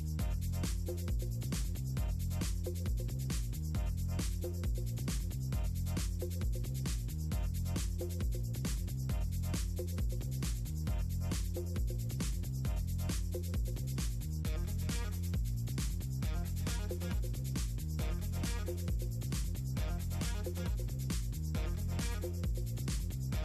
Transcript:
(no speech)